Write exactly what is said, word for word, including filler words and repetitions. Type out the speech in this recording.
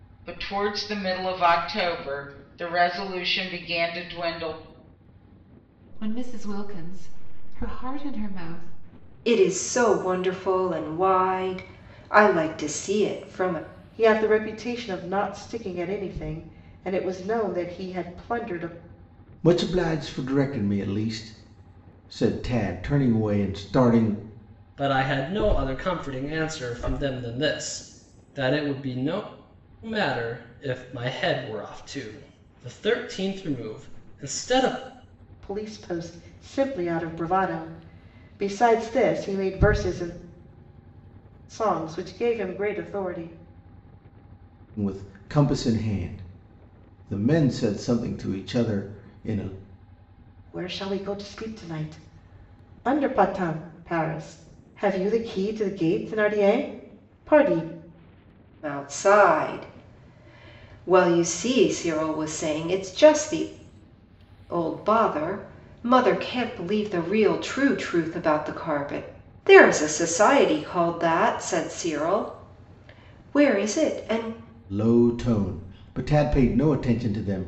but towards the middle of October, the resolution began to dwindle. When Missus Wilkins, her heart in her mouth, "It is so wonderful and wide. I like to see it from a..." He had the reputation of not sticking at anything, and it was known that he had plundered a... "Much obliged for directing me, at least," said Tad, turning away and starting. But I had no other comforting answer from them than this, that it would be no matter if my head were off too. The thirteenth remove, instead of police post, simply out of bravado. Besides this, he made verses and songs which gave him great authority. With compass in hand, the men said something to each other in a... "Where shall we go to sleep tonight?" "Under Patan, Paris. Have you the key to the gate, Thénardier?" "Pardi." "Outside. Well, you see," Cyril was saying, "it's just the old bother. Mother can't believe the real true truth about the carpet." "There's a society called that," said Cyril. "Where is it, and..." Low tone, but Tad paid no attention to them.